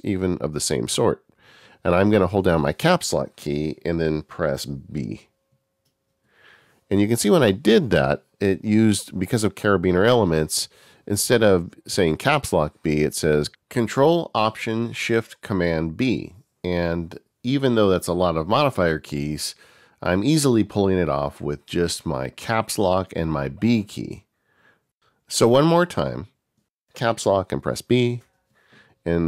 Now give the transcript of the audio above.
even of the same sort. And I'm going to hold down my caps lock key and then press B. And you can see when I did that, it used, because of Carabiner Elements, instead of saying caps lock B, it says Control Option Shift Command B. And even though that's a lot of modifier keys, I'm easily pulling it off with just my caps lock and my B key. So one more time, caps lock and press B, and